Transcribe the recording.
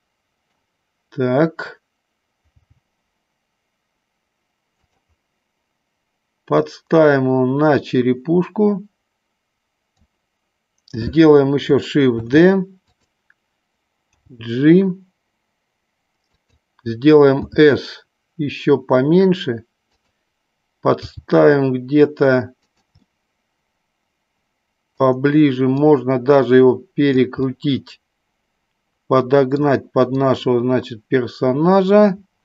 Так. Подставим его на черепушку. Сделаем еще Shift-D. G. Сделаем S еще поменьше. Подставим где-то поближе. Можно даже его перекрутить. Подогнать под нашего, значит, персонажа.